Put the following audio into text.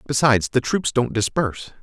Besides, the troops don't disperse.